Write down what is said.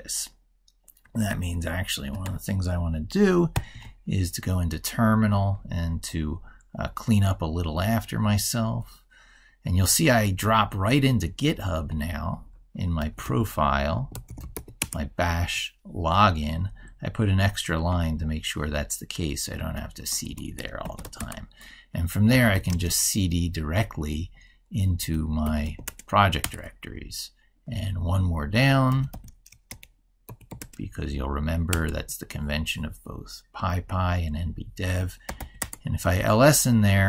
this. That means actually one of the things I want to do is to go into Terminal and to clean up a little after myself. And you'll see I drop right into GitHub now in my profile, my bash login. I put an extra line to make sure that's the case. I don't have to cd there all the time. And from there I can just cd directly into my project directories. And one more down, because you'll remember that's the convention of both PyPy and NBDev. And if I ls in there,